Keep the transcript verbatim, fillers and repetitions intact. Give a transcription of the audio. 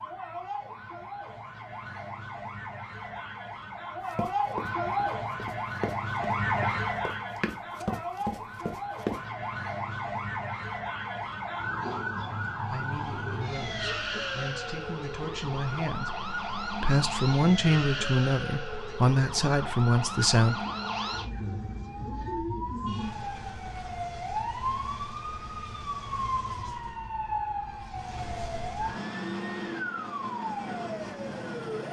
Taking the torch in my hands, passed from one chamber to another, on that side from whence the sound.